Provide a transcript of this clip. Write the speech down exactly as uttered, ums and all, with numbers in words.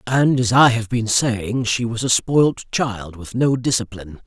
And as I have been saying, she was a spoilt child with no discipline.